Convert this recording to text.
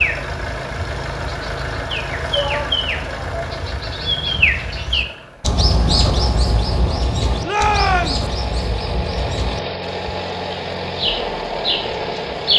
(no speech)